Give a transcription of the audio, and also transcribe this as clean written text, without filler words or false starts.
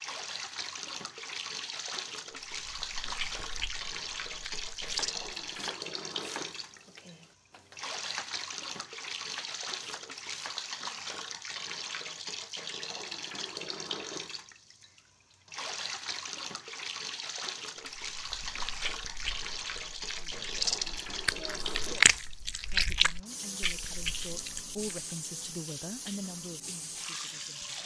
All references to the weather and the number of